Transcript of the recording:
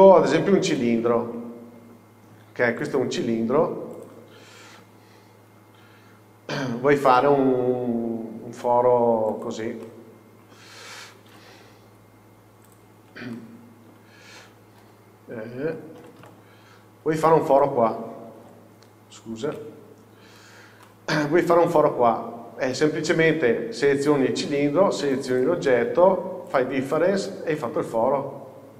Ad esempio un cilindro. Ok, questo è un cilindro. Vuoi fare un foro così. Vuoi fare un foro qua. Scusa. Vuoi fare un foro qua. Semplicemente selezioni il cilindro, selezioni l'oggetto, fai difference e hai fatto il foro.